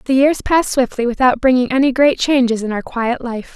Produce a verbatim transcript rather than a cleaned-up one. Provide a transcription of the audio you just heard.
The years passed swiftly without bringing any great changes in our quiet life.